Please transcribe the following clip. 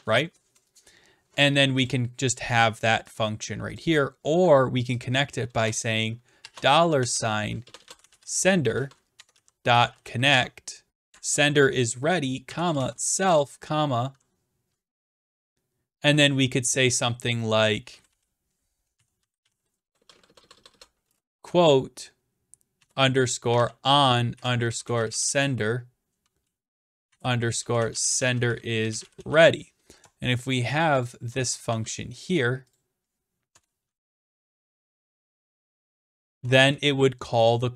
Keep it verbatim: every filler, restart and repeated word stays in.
right? And then we can just have that function right here, or we can connect it by saying dollar sign sender dot connect sender is ready, comma, self, comma, and then we could say something like quote underscore on underscore sender underscore sender is ready. And if we have this function here, then it would call the